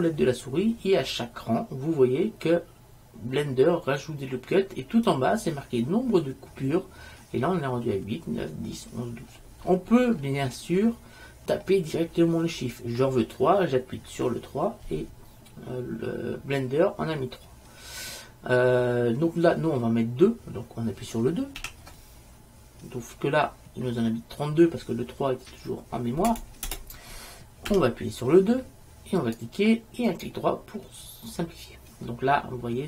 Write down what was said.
de la souris et à chaque rang, vous voyez que Blender rajoute des loop cuts et tout en bas, c'est marqué nombre de coupures. Et là, on est rendu à 8, 9, 10, 11, 12. On peut bien sûr taper directement le chiffre. J'en veux 3, j'appuie sur le 3 et le Blender en a mis 3. Donc là, nous, on va mettre 2. Donc, on appuie sur le 2. Donc que là, il nous en a mis 32 parce que le 3 était toujours en mémoire. On va appuyer sur le 2 et on va cliquer et un clic droit pour simplifier. Donc là, vous voyez,